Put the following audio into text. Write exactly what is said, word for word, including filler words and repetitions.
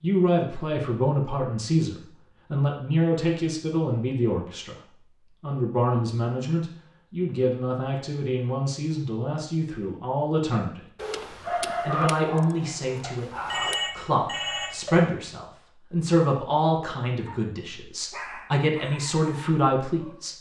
You write a play for Bonaparte and Caesar, and let Nero take his fiddle and lead the orchestra. Under Barnum's management, you'd get enough activity in one season to last you through all eternity. And when I only say to it, club, spread yourself, and serve up all kind of good dishes, I get any sort of food I please.